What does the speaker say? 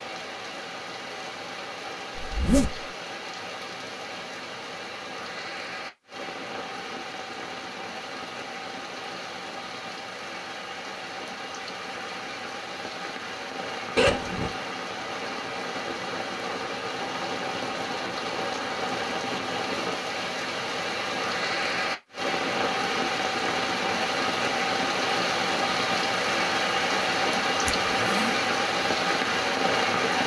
(no speech)